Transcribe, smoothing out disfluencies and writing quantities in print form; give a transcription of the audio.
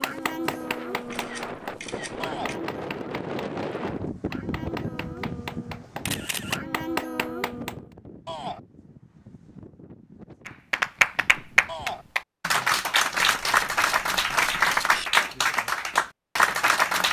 (no speech)